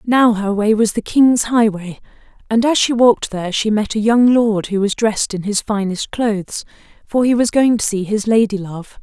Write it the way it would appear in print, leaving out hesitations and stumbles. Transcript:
Now her way was the king's highway, and as she walked there she met a young lord who was dressed in his finest clothes, for he was going to see his lady-love.